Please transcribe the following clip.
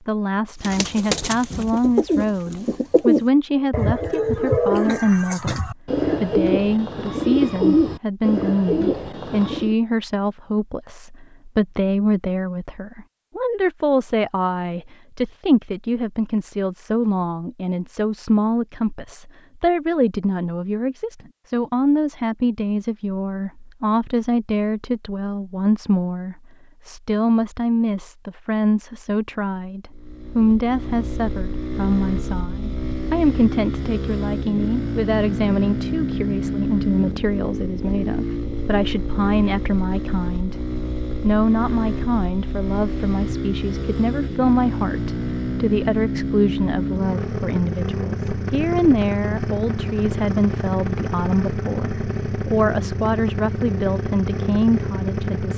The last time she had passed along this road was when she had left it with her father and mother. The day, the season, had been gloomy, and she herself hopeless, but they were there with her. "Wonderful, say I, to think that you have been concealed so long and in so small a compass that I really did not know of your existence. So on those happy days of yore, oft as I dared to dwell once more, still must I miss the friends so tried, whom death has severed from my side. I am content to take your liking me, without examining too curiously into the materials it is made of. But I should pine after my kind. No, not my kind, for love for my species could never fill my heart to the utter exclusion of love for individuals. Here and there old trees had been felled the autumn before, or a squatter's roughly built and decaying cottage had